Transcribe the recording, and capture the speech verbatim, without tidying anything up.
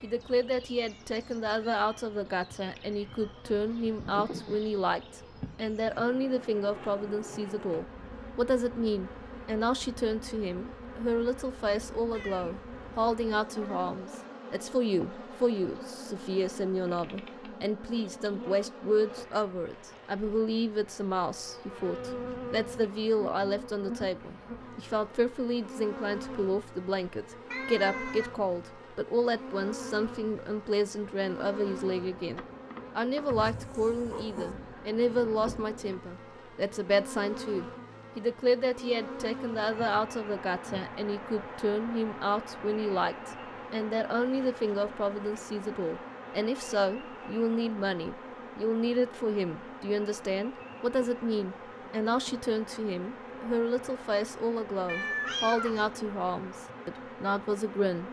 He declared that he had taken the other out of the gutter and he could turn him out when he liked, and that only the finger of Providence sees it all. What does it mean? And now she turned to him, her little face all aglow, holding out her arms. It's for you, for you, Sofia Semyonovna. And please don't waste words over it. I believe it's a mouse, he thought. That's the veal I left on the table. He felt fearfully disinclined to pull off the blanket. Get up, get cold. But all at once something unpleasant ran over his leg again. I never liked quarreling either, and never lost my temper. That's a bad sign too. He declared that he had taken the other out of the gutter and he could turn him out when he liked, and that only the finger of Providence sees it all. And if so, you will need money. You will need it for him. Do you understand? What does it mean? And now she turned to him, her little face all aglow, holding out her arms. But now it was a grin.